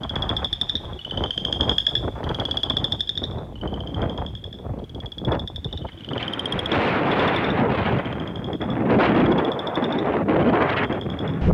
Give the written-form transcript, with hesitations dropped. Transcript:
(no speech)